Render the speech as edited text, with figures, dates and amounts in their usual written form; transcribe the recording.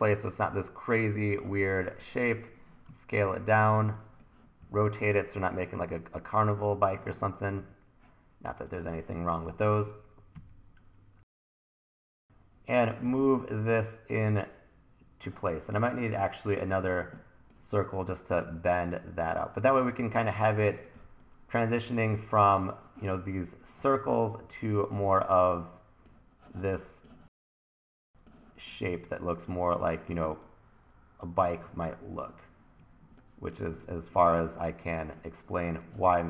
place so it's not this crazy weird shape. Scale it down, rotate it so you're not making like a carnival bike or something. Not that there's anything wrong with those. And move this in to place. And I might need actually another circle just to bend that up. But that way we can kind of have it transitioning from, you know, these circles to more of this shape that looks more like, you know, a bike might look, which is as far as I can explain why I'm